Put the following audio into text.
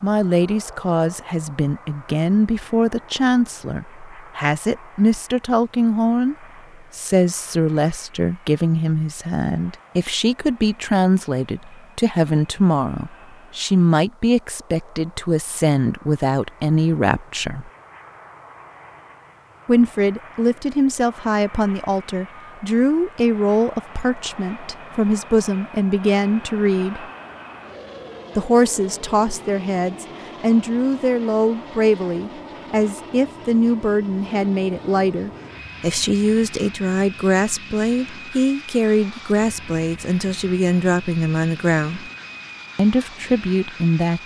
My lady's cause has been again before the Chancellor, has it, Mr. Tulkinghorn? Says Sir Leicester, giving him his hand. If she could be translated to heaven tomorrow, she might be expected to ascend without any rapture. Winfrid lifted himself high upon the altar, drew a roll of parchment from his bosom, and began to read. The horses tossed their heads and drew their load bravely, as if the new burden had made it lighter. If she used a dried grass blade, he carried grass blades until she began dropping them on the ground. Kind of tribute in that